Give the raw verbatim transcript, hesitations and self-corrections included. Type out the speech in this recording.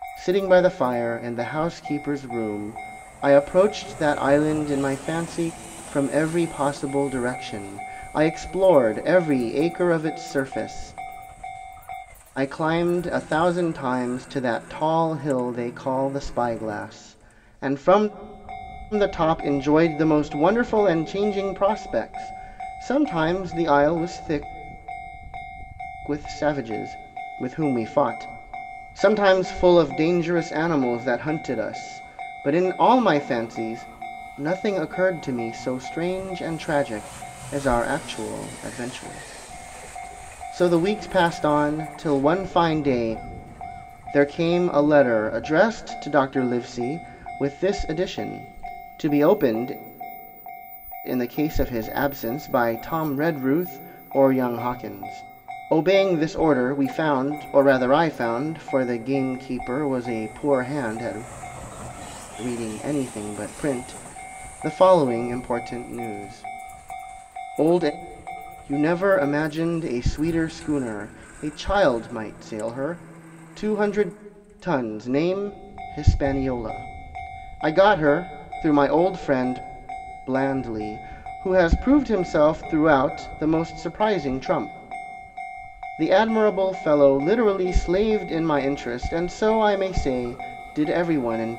Sitting by the fire in the housekeeper's room, I approached that island in my fancy from every possible direction. I explored every acre of its surface. I climbed a thousand times to that tall hill they call the Spyglass, and from the top enjoyed the most wonderful and changing prospects. Sometimes the isle was thick with savages, with whom we fought, sometimes full of dangerous animals that hunted us. But in all my fancies, nothing occurred to me so strange and tragic as our actual adventures. So the weeks passed on, till one fine day there came a letter addressed to Doctor Livesey with this addition, to be opened, in the case of his absence, by Tom Redruth or young Hawkins. Obeying this order, we found, or rather I found, for the gamekeeper was a poor hand at reading anything but print, the following important news. Old, you never imagined a sweeter schooner. A child might sail her. Two hundred tons. Name, Hispaniola. I got her through my old friend Blandly, who has proved himself throughout the most surprising trump. The admirable fellow literally slaved in my interest, and so I may say, did everyone in